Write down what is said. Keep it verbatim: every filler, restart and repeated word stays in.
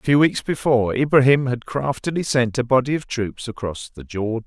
A few weeks before, Ibrahim had craftily sent a body of troops across the Jordan.